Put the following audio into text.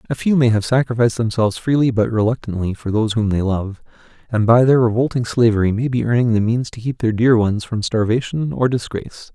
A few may have sacrificed themselves freely but reluctantly for those whom they love, and by their revolting slavery may be earning the means to keep their dear ones from starvation or disgrace.